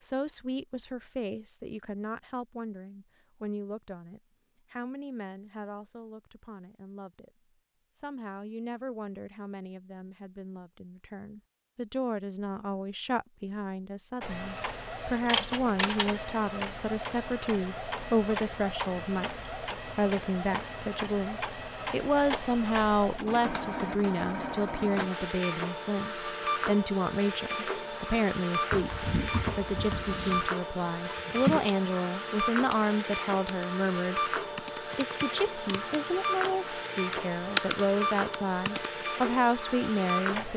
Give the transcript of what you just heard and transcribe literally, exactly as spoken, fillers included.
So sweet was her face that you could not help wondering, when you looked on it, how many men had also looked upon it and loved it. Somehow you never wondered how many of them had been loved in return. The door does not always shut behind us suddenly. Perhaps one who has tottered but a step or two over the threshold might, by looking back, catch a glimpse. It was, somehow, less to Sabrina, still peering at the babe in the sling, than to Aunt Rachel, apparently asleep, that the gypsy seemed to reply. The little Angela, within the arms that held her, murmured, "It's the gypsies, isn't it, Mother?" through Carol, that rose outside, of How Sweet Mary, the